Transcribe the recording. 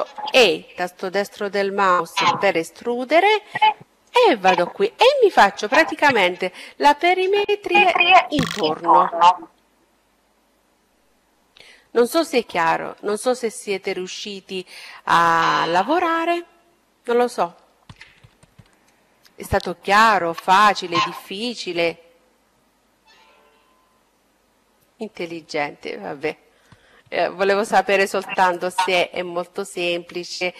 E, tasto destro del mouse per estrudere, e vado qui e mi faccio praticamente la perimetria intorno. Non so se è chiaro, non so se siete riusciti a lavorare, non lo so. È stato chiaro, facile, difficile? Intelligente, vabbè. Volevo sapere soltanto se è molto semplice,